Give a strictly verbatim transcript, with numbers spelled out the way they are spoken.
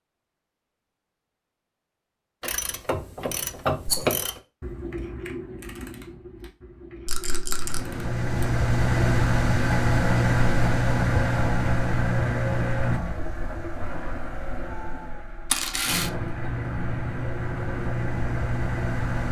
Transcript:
(no speech)